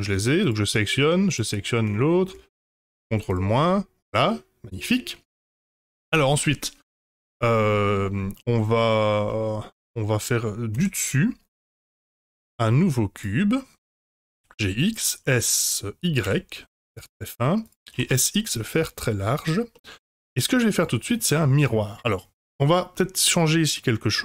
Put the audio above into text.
Je les ai, donc je sélectionne l'autre. CTRL-, là, magnifique. Alors ensuite, on va faire du dessus un nouveau cube. J'ai X, S, Y, faire très fin, et SX, faire très large. Et ce que je vais faire tout de suite, c'est un miroir. Alors, on va peut-être changer ici quelque chose.